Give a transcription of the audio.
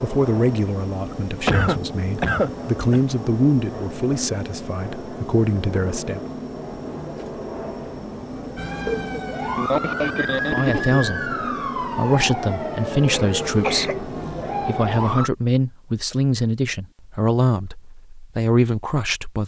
Before the regular allotment of shares was made, the claims of the wounded were fully satisfied according to their estate. Buy 1,000. I'll rush at them and finish those troops. If I have 100 men with slings in addition, are alarmed. They are even crushed by